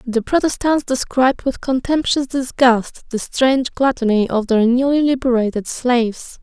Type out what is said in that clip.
The Protestants described with contemptuous disgust the strange gluttony of their newly liberated slaves.